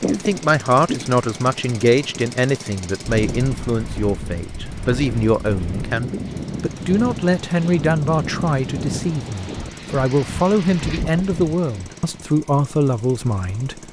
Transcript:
Do you think my heart is not as much engaged in anything that may influence your fate as even your own can be? But do not let Henry Dunbar try to deceive me, for I will follow him to the end of the world. Through Arthur Lovell's mind,